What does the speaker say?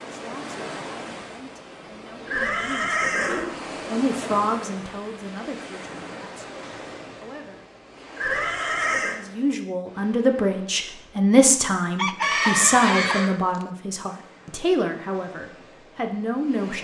Only frogs and toads and other creatures are outside. However, as usual, under the bridge, and this time he sighed from the bottom of his heart. Taylor, however, had no notion